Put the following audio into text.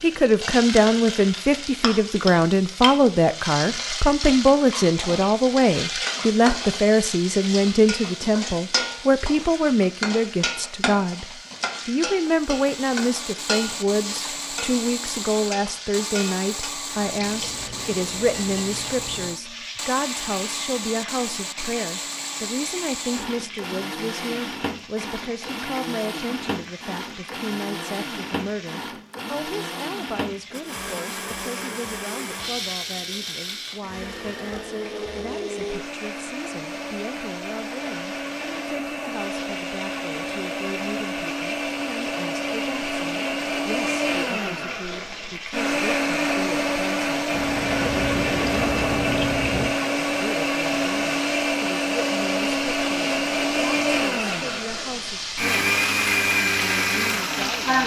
He could have come down within 50 feet of the ground and followed that car, pumping bullets into it all the way. He left the Pharisees and went into the temple, where people were making their gifts to God. Do you remember waiting on Mr. Frank Woods 2 weeks ago last Thursday night? I asked. It is written in the scriptures, God's house shall be a house of prayer. The reason I think Mr. Woods was here was because he called my attention to the fact of 2 nights after the murder. Oh, his alibi is good, of course, because he was around the club all that evening. Why, they answered, that is a picture of Caesar, the emperor of Rome. He went into the house by the back way to avoid meeting people and asked for Jackson. Yes, the others agreed. We can't wait to see it.